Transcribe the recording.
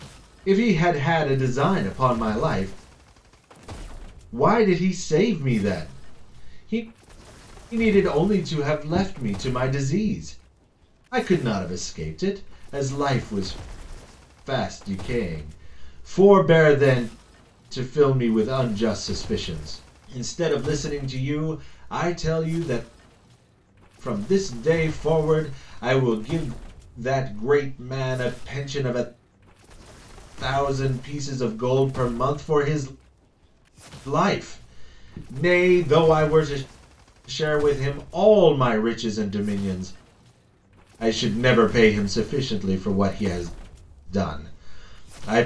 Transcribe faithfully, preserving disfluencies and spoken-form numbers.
If he had had a design upon my life, why did he save me then? He, he needed only to have left me to my disease. I could not have escaped it, as life was fast decaying. Forbear then to fill me with unjust suspicions. Instead of listening to you, I tell you that from this day forward, I will give that great man a pension of a thousand pieces of gold per month for his life. Nay, though I were to share with him all my riches and dominions, I should never pay him sufficiently for what he has done. I